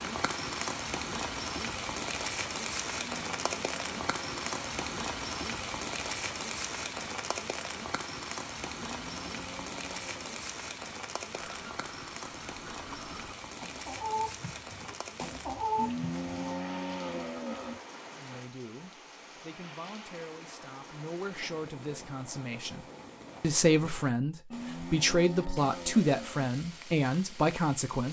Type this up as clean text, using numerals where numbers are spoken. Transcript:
When they do, they can voluntarily stop nowhere short of this consummation. To save a friend, betrayed the plot to that friend, and, by consequence,